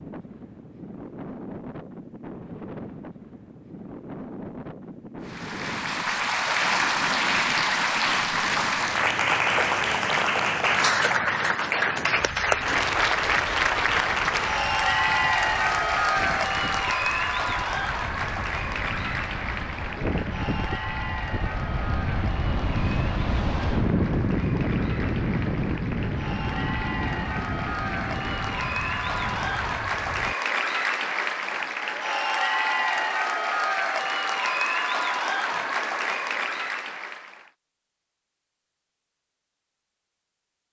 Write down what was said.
(no speech)